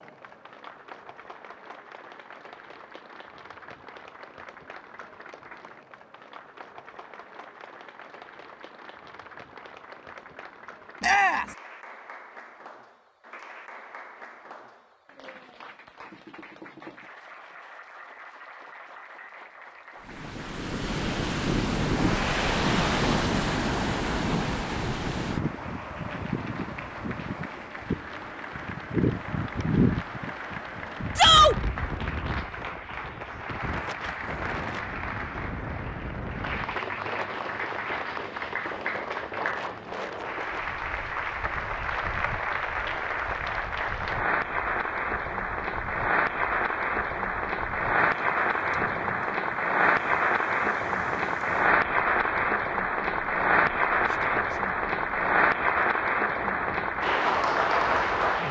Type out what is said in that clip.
Ass!